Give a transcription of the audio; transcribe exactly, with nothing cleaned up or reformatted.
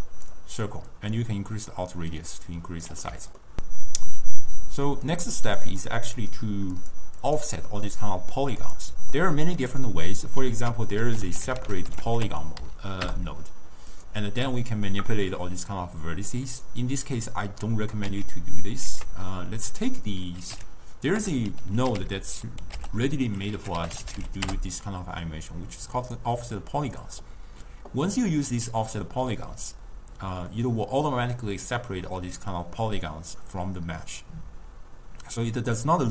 circle, and you can increase the out radius to increase the size. So next step is actually to offset all these kind of polygons. There are many different ways. For example, there is a separate polygon mode, uh, node, and then we can manipulate all these kind of vertices. In this case, I don't recommend you to do this. Uh, let's take these. There is a node that's readily made for us to do this kind of animation, which is called offset polygons. Once you use these offset polygons, uh, it will automatically separate all these kind of polygons from the mesh. So it does not